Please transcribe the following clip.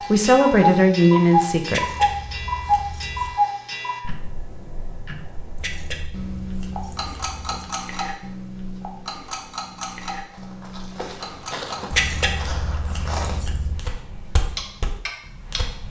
We celebrated our union in secret.